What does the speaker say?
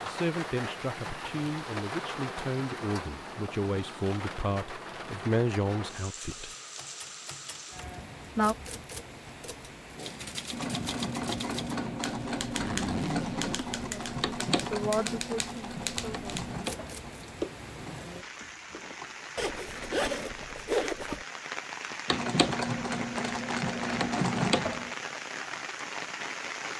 The servant then struck up a tune on the richly toned organ, which always formed a part of Mangins' outfit. Now.